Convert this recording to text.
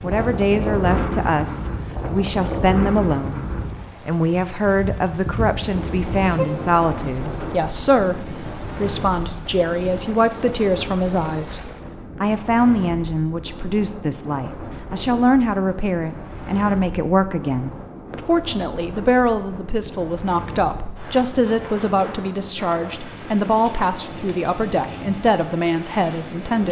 Whatever days are left to us, we shall spend them alone. And we have heard of the corruption to be found in solitude. Yes, sir, responded Jerry as he wiped the tears from his eyes. I have found the engine which produced this light. I shall learn how to repair it and how to make it work again. Fortunately, the barrel of the pistol was knocked up, just as it was about to be discharged, and the ball passed through the upper deck instead of the man's head as intended.